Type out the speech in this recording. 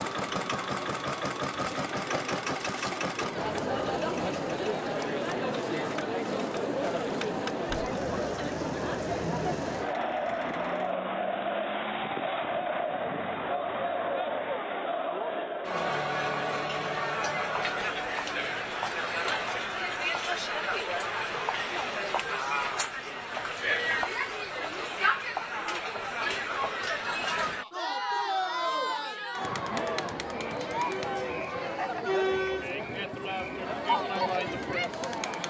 Get the last, get my life.